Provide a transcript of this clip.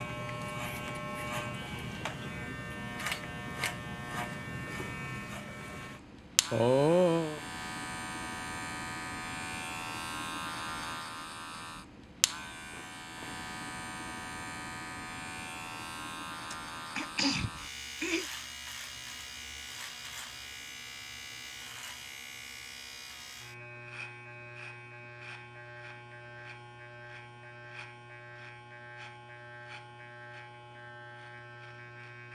Oh.